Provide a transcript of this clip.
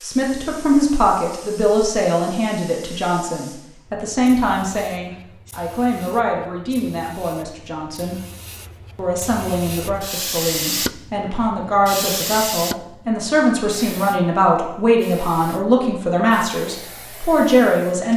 Smith took from his pocket the bill of sale and handed it to Johnson, at the same time saying, "I claim the right of redeeming that boy, Mr. Johnson," for assembling in the breakfast saloon and upon the guards of the vessel, and the servants were seen running about, waiting upon or looking for their masters. Poor Jerry was